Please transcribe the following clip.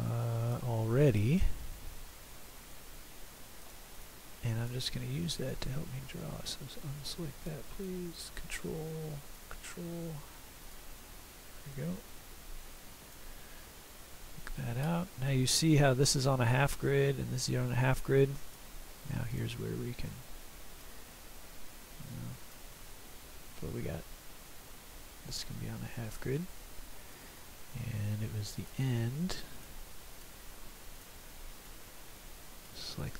already. And I'm just going to use that to help me draw. So unselect that, please. Control. There we go. That out. Now you see how this is on a half grid and this is on a half grid. Now here's where we can, what we got. This can be on a half grid, and it was the end. Just like